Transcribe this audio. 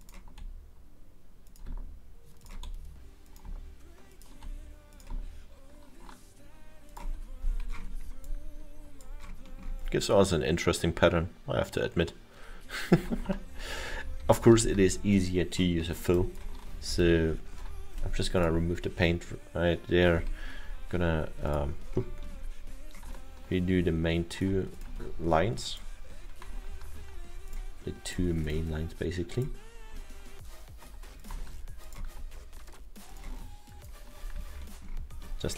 Gives us an interesting pattern, I have to admit. Of course it is easier to use a fill, so I'm just gonna remove the paint right there. Gonna redo the main two lines, the two main lines basically. Just